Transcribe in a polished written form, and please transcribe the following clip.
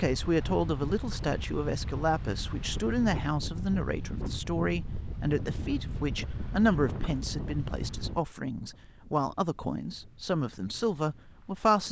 case we are told of a little statue of Æsculapius which stood in the house of the narrator of the story, and at the feet of which a number of pence had been placed as offerings, while other coins, some of them silver, were fastened